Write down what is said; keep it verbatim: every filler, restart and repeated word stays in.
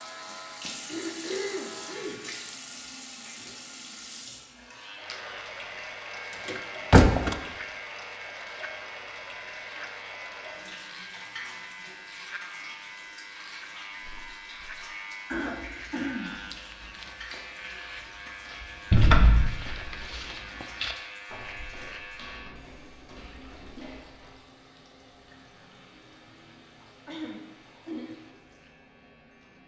(no speech)